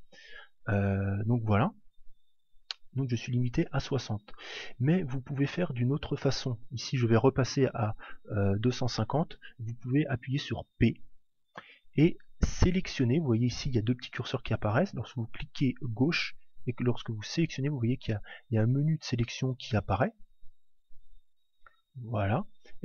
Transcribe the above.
Donc voilà. Donc je suis limité à 60. Mais vous pouvez faire d'une autre façon. Ici je vais repasser à 250. Vous pouvez appuyer sur P et sélectionner. Vous voyez ici il y a deux petits curseurs qui apparaissent. Lorsque vous cliquez gauche et que lorsque vous sélectionnez, vous voyez qu'il y a un menu de sélection qui apparaît. Voilà.